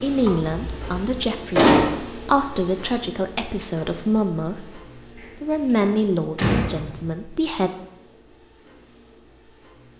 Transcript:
In England, under Jeffreys, after the tragical episode of Monmouth, there were many lords and gentlemen beheaded.